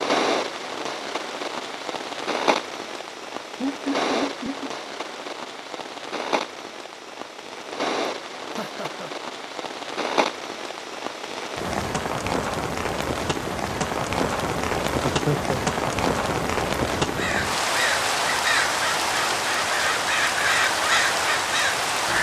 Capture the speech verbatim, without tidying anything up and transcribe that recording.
(no speech)